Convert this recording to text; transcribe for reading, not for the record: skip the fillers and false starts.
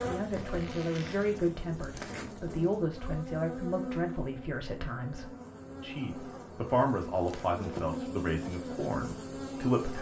The youngest twin sailor was very good-tempered, but the oldest twin sailor can look dreadfully fierce at times. Chief, the farmers all apply themselves to the raising of corn, tulip